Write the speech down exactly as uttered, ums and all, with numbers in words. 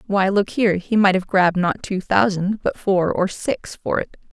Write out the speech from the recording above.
Why, look here, he might have grabbed not two thousand, but four or six for it.